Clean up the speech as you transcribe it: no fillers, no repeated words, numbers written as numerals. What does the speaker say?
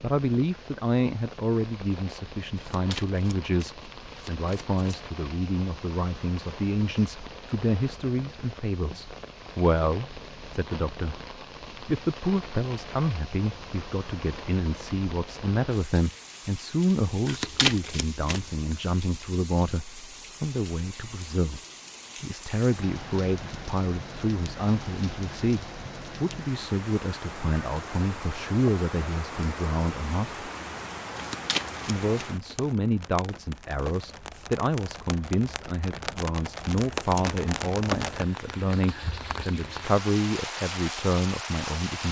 but I believe that I had already given sufficient time to languages, and likewise to the reading of the writings of the ancients, to their histories and fables. "Well," said the doctor, "if the poor fellow's unhappy, we've got to get in and see what's the matter with him." And soon a whole school came dancing and jumping through the water on their way to Brazil. He is terribly afraid that the pirate threw his uncle into the sea. Would you be so good as to find out for me for sure whether he has been drowned or not? Involved in so many doubts and errors that I was convinced I had advanced no farther in all my attempts at learning than the discovery at every turn of my own ignorance.